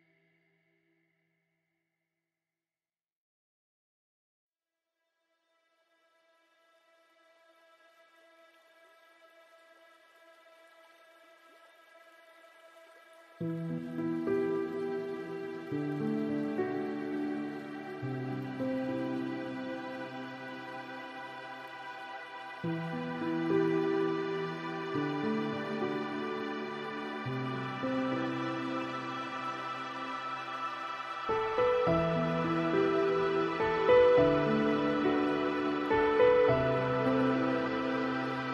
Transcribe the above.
(no speech)